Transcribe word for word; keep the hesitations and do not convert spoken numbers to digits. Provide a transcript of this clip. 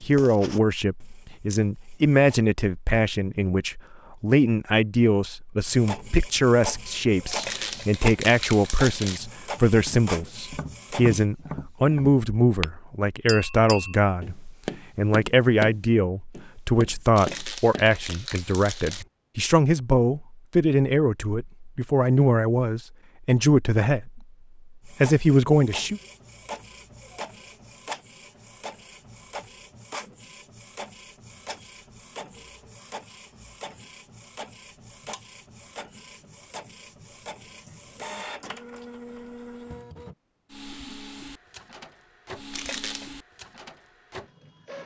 hero worship is an imaginative passion in which latent ideals assume picturesque shapes and take actual persons for their symbols. He is an unmoved mover, like Aristotle's God, and like every ideal to which thought or action is directed. He strung his bow, fitted an arrow to it before I knew where I was, and drew it to the head, as if he was going to shoot.